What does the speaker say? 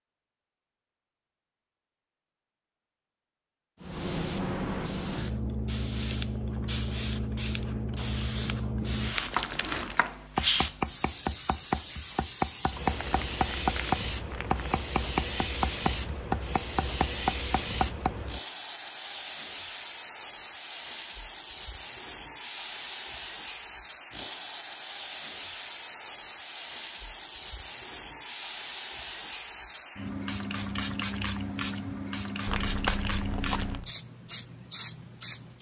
(no speech)